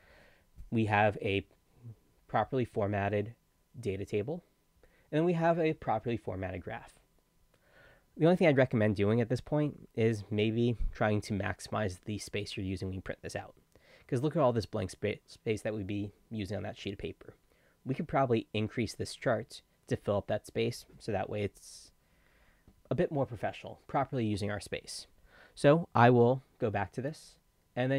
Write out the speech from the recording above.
we have a properly formatted data table, and then we have a properly formatted graph. The only thing I'd recommend doing at this point is maybe trying to maximize the space you're using when you print this out. Because look at all this blank space that we'd be using on that sheet of paper. We could probably increase this chart to fill up that space, so that way it's a bit more professional, properly using our space. So I will go back to this and then